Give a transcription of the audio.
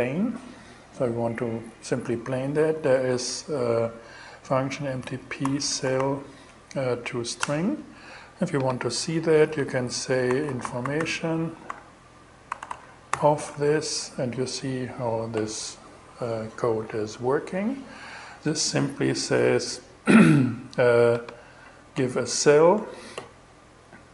plane. If I want to simply plane that, there is function mtp cell to string. If you want to see that, you can say information of this, and you see how this code is working. This simply says give a cell